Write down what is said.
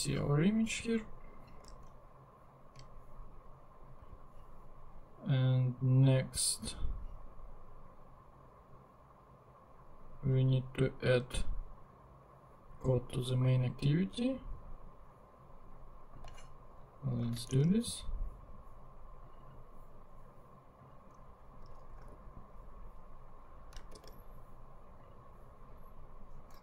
see our image here. And next we need to add code to the main activity. Let's do this.